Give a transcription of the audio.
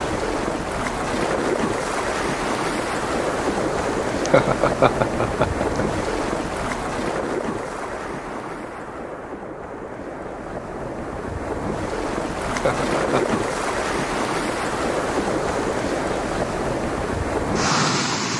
(no speech)